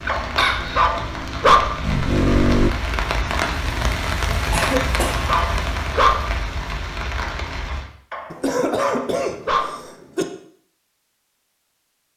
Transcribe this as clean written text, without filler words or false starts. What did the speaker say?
(no speech)